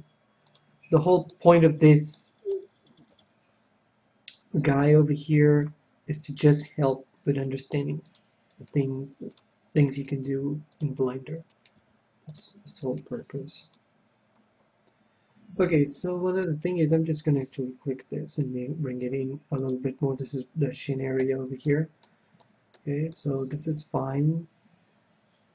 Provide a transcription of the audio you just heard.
the whole point of this guy over here is to just help with understanding the things you can do in Blender. That's its whole purpose. Okay, so one other thing is I'm just going to actually click this and bring it in a little bit more. This is the shin area over here. Okay, so this is fine.